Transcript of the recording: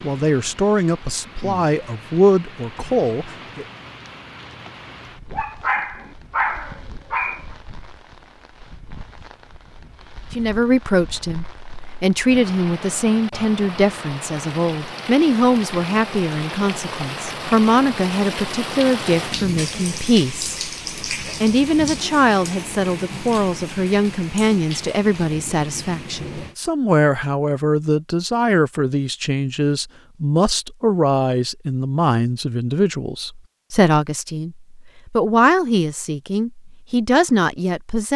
while they are storing up a supply of wood or coal. She never reproached him, and treated him with the same tender deference as of old. Many homes were happier in consequence, for Monica had a particular gift for making peace, and even as a child had settled the quarrels of her young companions to everybody's satisfaction. Somewhere, however, the desire for these changes must arise in the minds of individuals, said Augustine. But while he is seeking, he does not yet possess